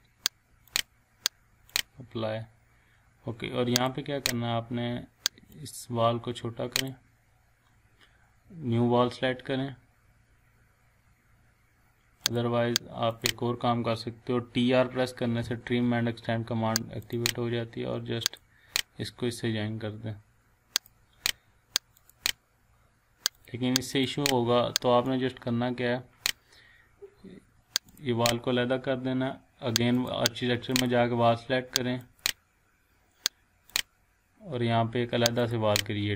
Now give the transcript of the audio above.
Apply, okay. और यहाँ पे क्या करना है आपने, इस वॉल को छोटा करें, न्यू वॉल सेलेक्ट करें। अदरवाइज आप एक और काम कर सकते हो, TR प्रेस करने से trim and extend command activate हो जाती है, और जस्ट इसको इससे ज्वाइन कर दें। लेकिन इससे इशू होगा, तो आपने जस्ट करना क्या है, ये वॉल को अलग कर देना। अगेन आर्किटेक्चर में जाकर वॉल सेलेक्ट करें और यहाँ पे एक अलग से वॉल क्रिएट